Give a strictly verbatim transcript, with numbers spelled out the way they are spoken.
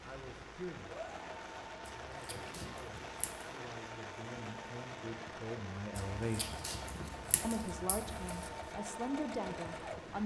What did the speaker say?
I was curious. My elevation. Some of his large hands, a slender dagger,